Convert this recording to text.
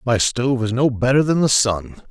My stove is no better than the sun.